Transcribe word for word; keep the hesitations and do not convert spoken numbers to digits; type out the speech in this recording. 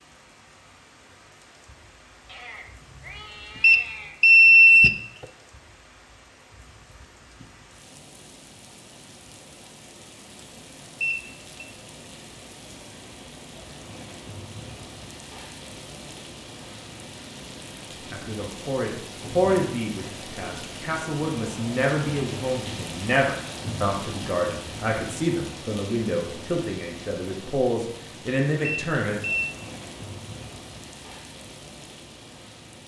After the horrid, horrid deed with Cast, Castlewood must never be a home to him. Never. Not to the garden. I could see them from the window, tilting at each other with poles in a mimic turn.